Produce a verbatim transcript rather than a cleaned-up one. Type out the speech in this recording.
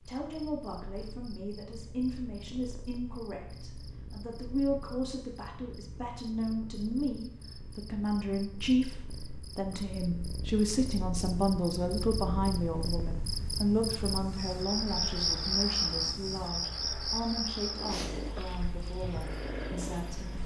Tell General Barclay from me that his information is incorrect, and that the real cause of the battle is better known to me, the Commander-in-Chief, than to him. She was sitting on some bundles a little behind the old woman, and looked from under her long lashes with motionless, large, almond-shaped eyes that frowned before her, and said,